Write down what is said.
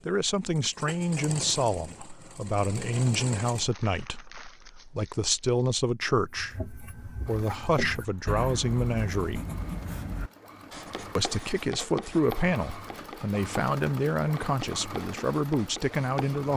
There is something strange and solemn about an aging house at night, like the stillness of a church or the hush of a drowsing menagerie. Was to kick his foot through a panel, and they found him there unconscious with his rubber boot sticking out into the